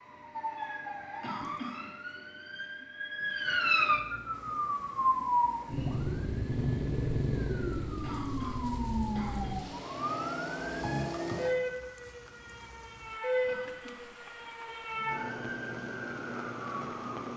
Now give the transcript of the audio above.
(no speech)